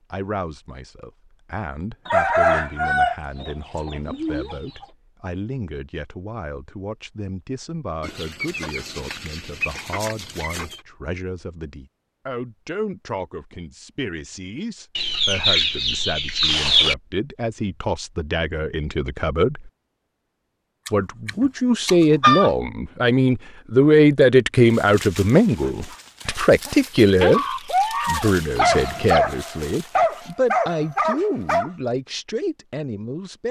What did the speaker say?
I roused myself, and, after lending them a hand in hauling up their boat, I lingered yet a while to watch them disembark a goodly assortment of the hard-won treasures of the deep. "Oh, don't talk of conspiracies," her husband savagely interrupted as he tossed the dagger into the cupboard. "What would you say it long? I mean, the way that it came out of the mangle." "Particular," Bruno said carelessly, "but I do like straight animals better."